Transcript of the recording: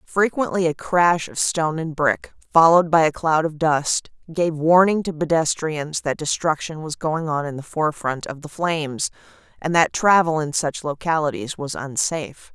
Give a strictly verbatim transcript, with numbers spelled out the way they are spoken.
Frequently a crash of stone and brick, followed by a cloud of dust, gave warning to pedestrians that destruction was going on in the forefront of the flames, and that travel in such localities was unsafe.